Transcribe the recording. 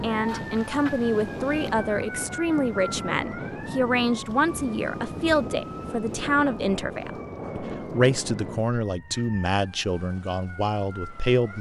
and, in company with 3 other extremely rich men, he arranged once a year a field day for the town of Intervale. Raced to the corner like 2 mad children gone wild with pale